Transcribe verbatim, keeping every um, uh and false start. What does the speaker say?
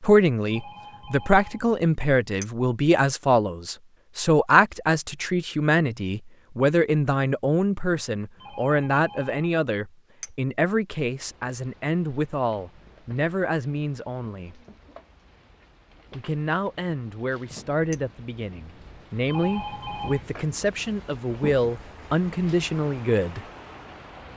Accordingly, the practical imperative will be as follows. So act as to treat humanity, whether in thine own person or in that of any other, in every case as an end withal, never as means only. We can now end where we started at the beginning, namely, with the conception of a will unconditionally good.